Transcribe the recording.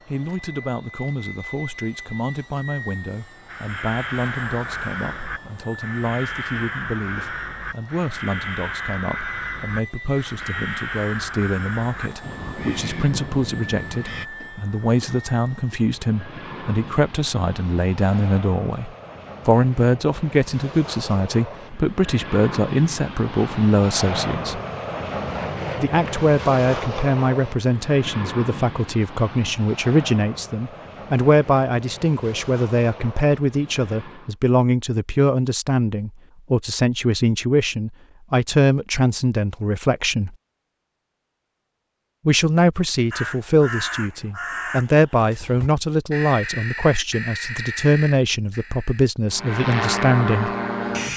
He loitered about the corners of the 4 streets commanded by my window, and bad London dogs came up and told him lies that he wouldn't believe, and worse London dogs came up and made proposals to him to go and steal in the market, which his principles rejected, and the ways of the town confused him, and he crept aside and lay down in a doorway. Foreign birds often get into good society, but British birds are inseparable from low associates. The act whereby I compare my representations with the faculty of cognition which originates them, and whereby I distinguish whether they are compared with each other as belonging to the pure understanding or to sensuous intuition, I term transcendental reflection. We shall now proceed to fulfil this duty, and thereby throw not a little light on the question as to the determination of the proper business of the understanding.